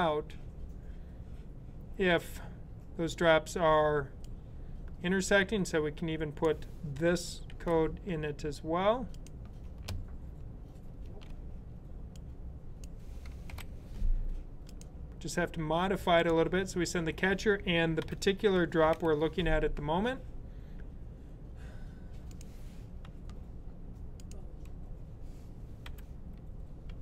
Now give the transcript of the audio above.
out if those drops are intersecting, so we can even put this code in it as well. Just have to modify it a little bit. So we send the catcher and the particular drop we're looking at the moment.